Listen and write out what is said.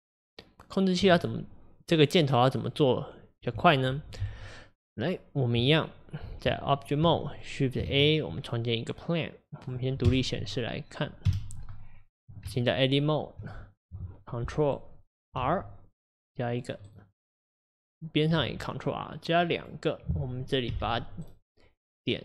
控制器要怎么，这个箭头要怎么做比较快呢？来，我们一样在 Object Mode Shift A， 我们创建一个 Plane， 我们先独立显示来看，进到 Edit Mode Ctrl R 加一个，边上也 Ctrl R 加2个，我们这里把点